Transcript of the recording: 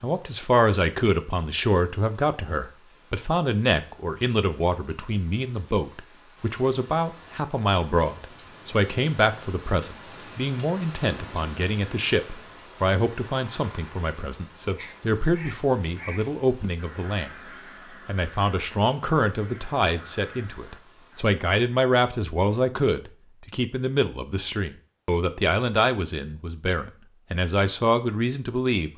I walked as far as I could upon the shore to have got to her, but found a neck or inlet of water between me and the boat, which was about half a mile broad; so I came back for the present, being more intent upon getting at the ship, where I hoped to find something for my present subsistence. There appeared before me a little opening of the land, and I found a strong current of the tide set into it; so I guided my raft as well as I could, to keep in the middle of the stream. So that the island I was in was barren, and, as I saw good reason to believe,